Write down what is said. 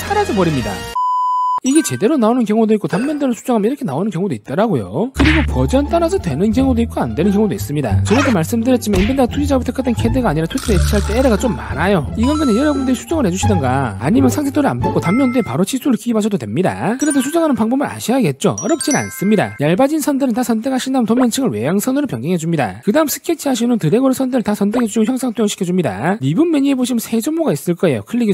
사라져 버립니다. 이게 제대로 나오는 경우도 있고 단면대로 수정하면 이렇게 나오는 경우도 있더라고요. 그리고 버전 따라서 되는 경우도 있고 안 되는 경우도 있습니다. 전에도 말씀드렸지만 인벤다가 2D 잡을 때 같은 캐드가 아니라 2D 배치할 때 에러가 좀 많아요. 이건 그냥 여러분들이 수정을 해주시던가 아니면 상세도를 안 보고 단면대에 바로 치수를 기입하셔도 됩니다. 그래도 수정하는 방법을 아셔야겠죠. 어렵진 않습니다. 얇아진 선들은 다 선택하신 다음 도면층을 외양선으로 변경해줍니다. 그 다음 스케치 하시는 드래그로 선들을 다 선택해주고 형상 투영시켜줍니다. 리본 메뉴에 보시면 세 점모가 있을 거예요. 클릭